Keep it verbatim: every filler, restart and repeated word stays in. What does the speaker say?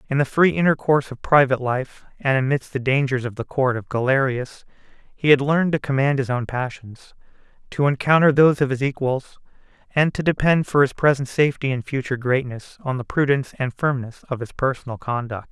In the free intercourse of private life, and amidst the dangers of the court of Galerius, he had learned to command his own passions, to encounter those of his equals, and to depend for his present safety and future greatness on the prudence and firmness of his personal conduct.